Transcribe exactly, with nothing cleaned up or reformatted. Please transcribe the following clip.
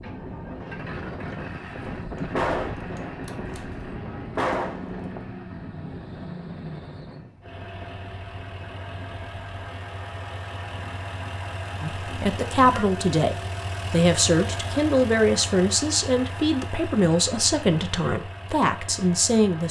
At the capital today, they have served to kindle various furnaces and feed the paper mills a second time. Facts in saying the